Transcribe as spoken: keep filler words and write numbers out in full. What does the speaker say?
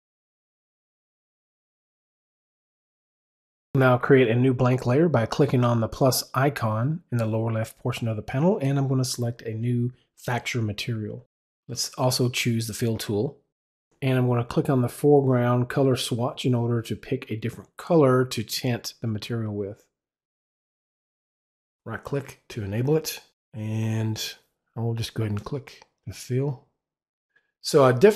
Now create a new blank layer by clicking on the plus icon in the lower left portion of the panel, and I'm going to select a new Facture material. Let's also choose the fill tool, and I'm going to click on the foreground color swatch in order to pick a different color to tint the material with. Right click to enable it, and I'll just go ahead and click the fill. So I definitely